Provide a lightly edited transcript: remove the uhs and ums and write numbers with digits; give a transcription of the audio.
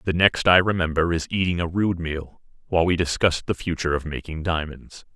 The next I remember is eating a rude meal while we discussed the future of making diamonds.